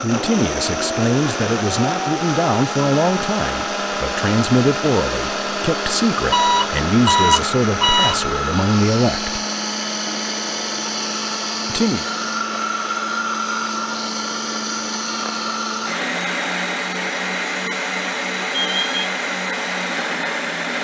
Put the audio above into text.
Rutinius explains that it was not written down for a long time, but transmitted orally, kept secret, and used as a sort of password among the elect. Continue.